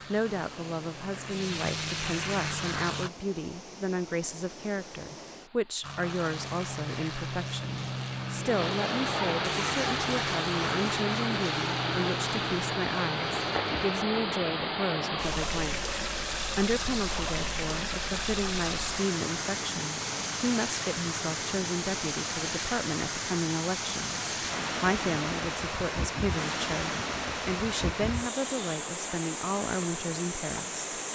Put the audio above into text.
No doubt the love of husband and wife depends less on outward beauty than on graces of character, which are yours also in perfection. Still let me say that the certainty of having your unchanging beauty on which to feast my eyes, gives me a joy that grows with every glance. Under penalty, therefore, of forfeiting my esteem and affection, he must fit himself chosen deputy for the department at the coming elections. My family would support his privilege, Charlotte, and we should then have the delight of spending all our winters in Paris.